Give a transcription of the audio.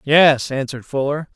"Yes," answered Fuller.